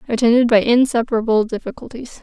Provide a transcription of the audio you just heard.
attended by insuperable difficulties.